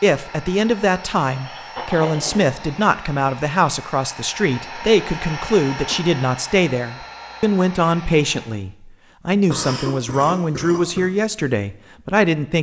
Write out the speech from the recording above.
If, at the end of that time, Carolyn Smith did not come out of the house across the street, they could conclude that she did not stay there. Logan went on patiently. I knew something was wrong when Drew was here yesterday, but I didn't think